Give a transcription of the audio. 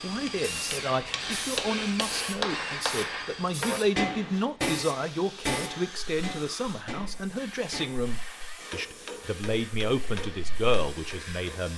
cried in, said I, if your honour must know, I said, that my good lady did not desire your care to extend to the summer house and her dressing room. To have laid me open to this girl, which has made her